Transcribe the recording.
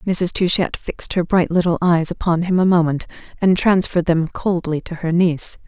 Mrs. Touchette fixed her bright little eyes upon him a moment, and transferred them coldly to her niece.